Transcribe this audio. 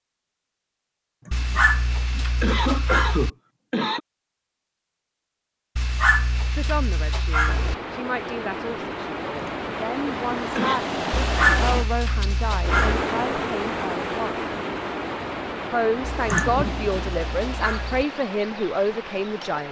Put on the red shoes. She might do that also, she thought. Then one sad Earl Rohan died and Clive came Earl Warwick. Holmes thanked God for your deliverance and pray for him who overcame the giant.